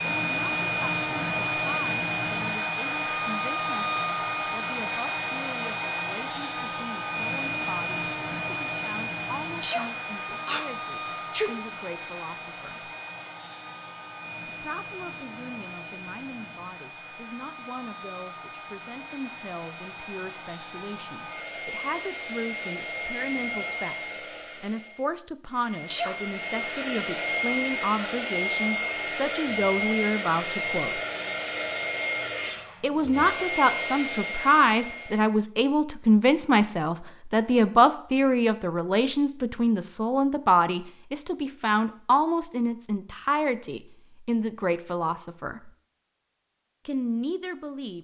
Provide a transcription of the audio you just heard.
And now we have come to the part where I was able to convince myself that the above theory of awakening shifting the soul and the body could be found almost in its entirety in the great philosopher. The problem of the union of the mind and the body is not one of those which present themselves in pure speculation. It has its roots in experimental facts, and is forced upon us by the necessity of explaining observations such as those we are about to quote. It was not without some surprise that I was able to convince myself that the above theory of the relations between the soul and the body is to be found almost in its entirety in the great philosopher. I can neither believe